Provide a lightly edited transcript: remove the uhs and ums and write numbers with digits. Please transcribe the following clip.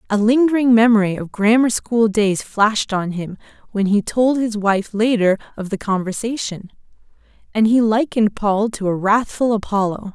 A lingering memory of grammar school days flashed on him when he told his wife later of the conversation, and he likened Paul to a wrathful Apollo.